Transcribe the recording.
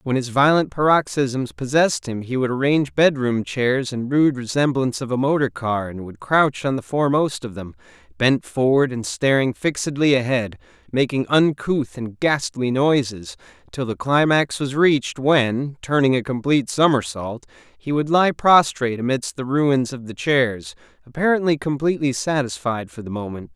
When his violent paroxysms possessed him, he would arrange bedroom chairs in rude resemblance of a motor car and would crouch on the foremost of them, bent forward and staring fixedly ahead, making uncouth and ghastly noises, till the climax was reached when, turning a complete somersault, he would lie prostrate amidst the ruins of the chairs, apparently completely satisfied for the moment.